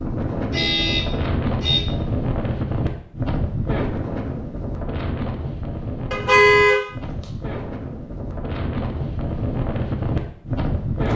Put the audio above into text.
Hmm. Hmm.